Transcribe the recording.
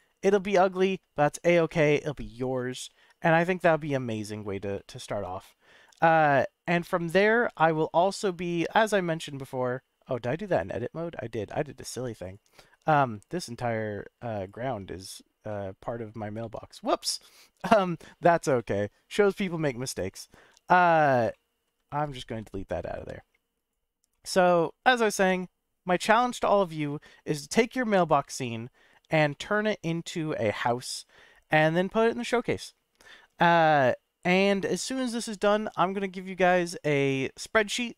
It'll be ugly, but that's a-okay. It'll be yours. And I think that would be an amazing way to start off. And from there, I will also be, as I mentioned before, oh, did I do that in edit mode? I did. I did a silly thing. This entire ground is part of my mailbox. Whoops! That's okay. Shows people make mistakes. I'm just going to delete that out of there. So, as I was saying, my challenge to all of you is to take your mailbox scene and turn it into a house, and then put it in the showcase. And as soon as this is done, I'm going to give you guys a spreadsheet